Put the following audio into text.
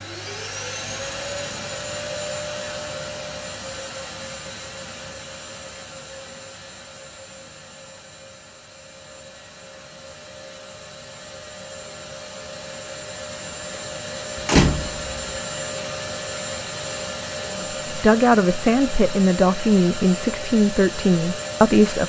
Dug out of a sand pit in the Dauphiné in 1613, southeast of